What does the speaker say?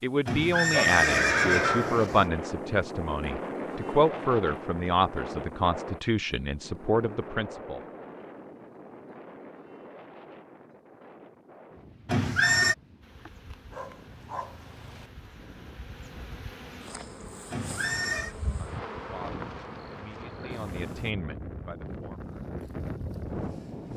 It would be only adding to a superabundance of testimony to quote further from the authors of the Constitution in support of the principle. Immediately on the attainment by the former.